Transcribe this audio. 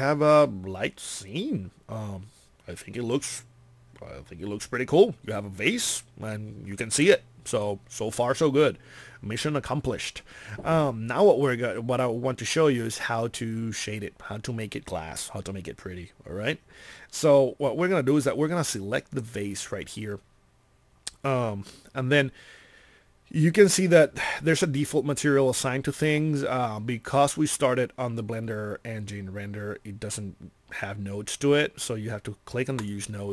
have liked seeing. I think it looks pretty cool. You have a vase and you can see it. So far so good. Mission accomplished. Now what I want to show you is how to shade it, how to make it glass, how to make it pretty. All right. So what we're gonna do is that we're gonna select the vase right here, and then you can see that there's a default material assigned to things. Because we started on the Blender engine render, it doesn't have nodes to it, so you have to click on the use node